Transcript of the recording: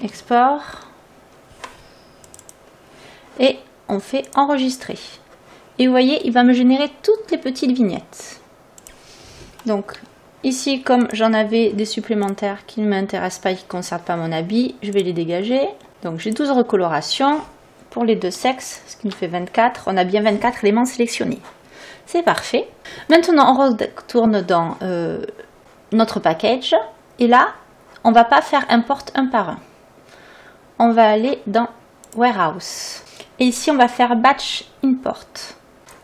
export. Et on fait enregistrer. Et vous voyez, il va me générer toutes les petites vignettes. Donc, ici, comme j'en avais des supplémentaires qui ne m'intéressent pas et qui ne concernent pas mon habit, je vais les dégager. Donc, j'ai 12 recolorations pour les deux sexes, ce qui nous fait 24. On a bien 24 éléments sélectionnés. C'est parfait. Maintenant, on retourne dans notre package. Et là, on ne va pas faire import un par un. On va aller dans Warehouse. Et ici, on va faire Batch Import.